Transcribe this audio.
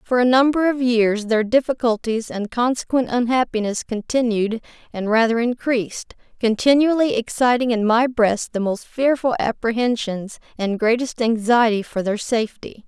For a number of years, their difficulties and consequent unhappiness continued and rather increased, continually exciting in my breast the most fearful apprehensions and greatest anxiety for their safety.